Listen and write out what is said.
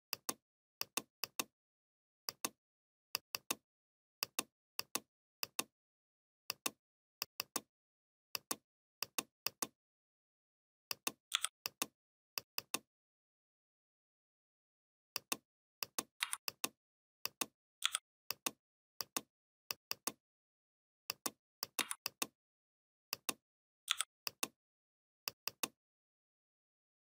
(no speech)